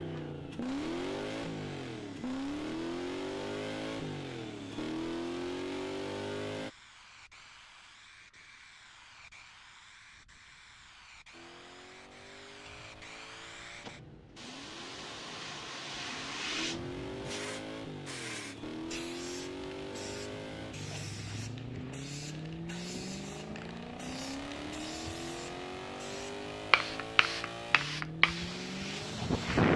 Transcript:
(no speech)